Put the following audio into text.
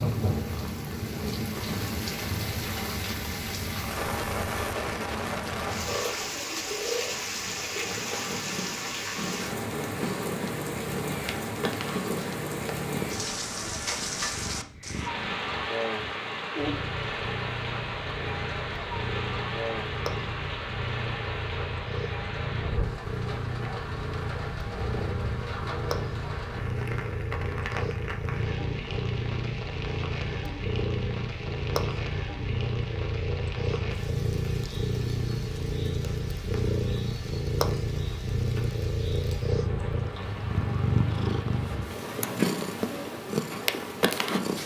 (no speech)